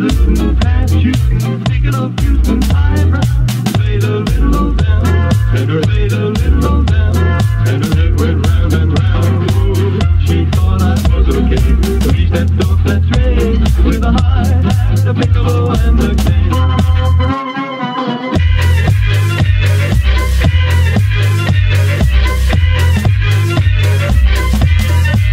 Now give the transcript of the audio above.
(no speech)